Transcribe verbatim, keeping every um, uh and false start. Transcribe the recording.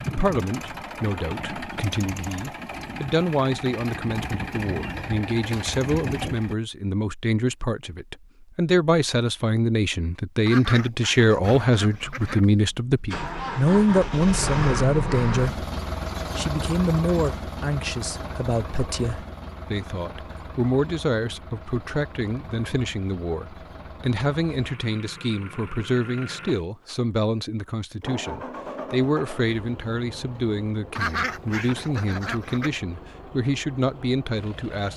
Parliament, no doubt, continued he, had done wisely on the commencement of the war in engaging several of its members in the most dangerous parts of it, and thereby satisfying the nation that they intended to share all hazards with the meanest of the people. Knowing that one son was out of danger, she became the more anxious about Pitya. They thought, were more desirous of protracting than finishing the war, and having entertained a scheme for preserving still some balance in the constitution, they were afraid of entirely subduing the king and reducing him to a condition where he should not be entitled to ask